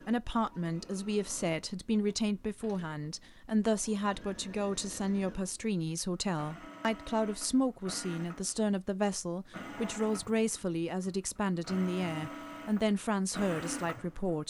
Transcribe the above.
An apartment, as we have said, had been retained beforehand, and thus he had but to go to Signor Pastrini's hotel. A light cloud of smoke was seen at the stern of the vessel, which rose gracefully as it expanded in the air, and then Franz heard a slight report.